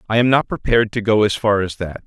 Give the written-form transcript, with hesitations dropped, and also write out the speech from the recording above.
I am not prepared to go as far as that.